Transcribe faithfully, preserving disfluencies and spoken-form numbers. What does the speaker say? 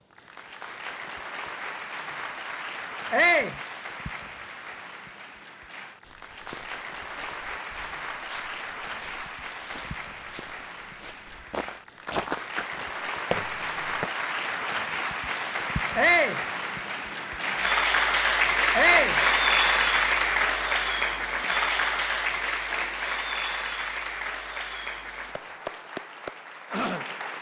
Hey! Hey! Hey!